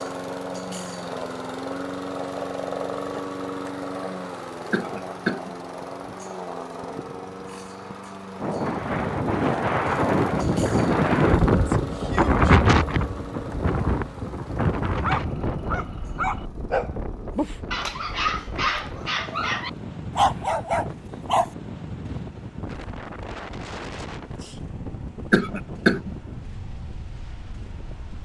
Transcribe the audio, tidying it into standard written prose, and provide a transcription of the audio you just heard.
(no speech)